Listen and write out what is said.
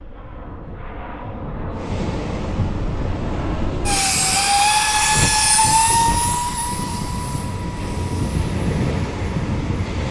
(no speech)